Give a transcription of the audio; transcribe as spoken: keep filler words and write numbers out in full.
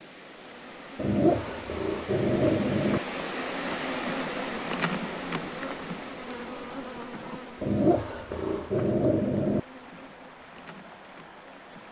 (no speech)